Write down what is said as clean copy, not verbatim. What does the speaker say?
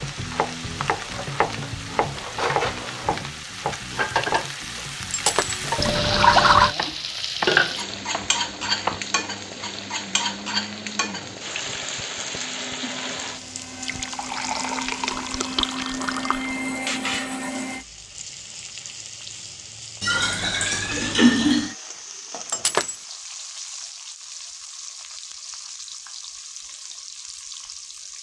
(no speech)